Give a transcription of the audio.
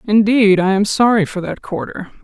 Indeed, I am sorry for that quarter.